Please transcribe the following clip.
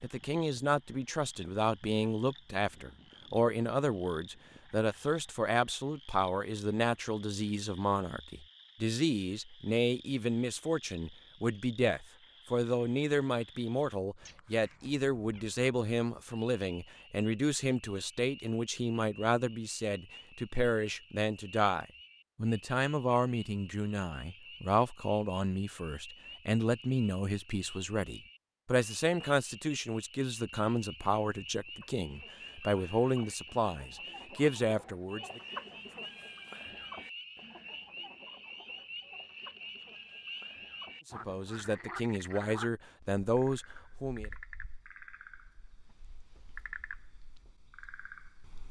that the king is not to be trusted without being looked after, or, in other words, that a thirst for absolute power is the natural disease of monarchy. Disease, nay, even misfortune, would be death, for though neither might be mortal, yet either would disable him from living, and reduce him to a state in which he might rather be said to perish than to die. When the time of our meeting drew nigh, Ralph called on me first, and let me know his peace was ready. But as the same constitution which gives the Commons a power to check the king, by withholding the supplies, gives afterwards the... supposes that the king is wiser than those whom he